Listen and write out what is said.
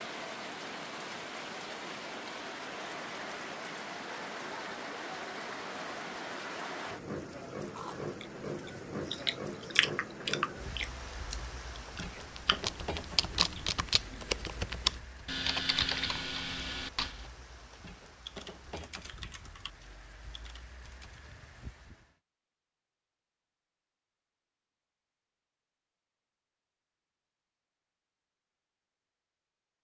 (no speech)